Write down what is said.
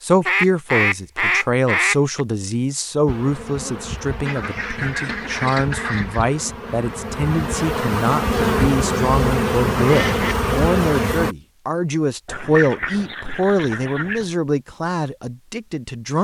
So fearful is its portrayal of social disease, so ruthless its stripping of the painted charms from vice, that its tendency cannot be strongly or good. Born their dirty, arduous toil, eat poorly, they were miserably clad, addicted to drunkenness.